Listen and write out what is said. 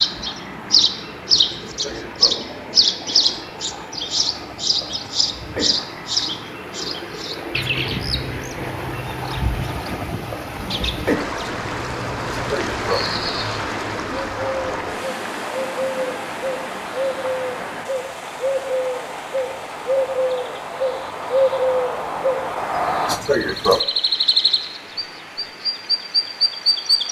Clear your throat.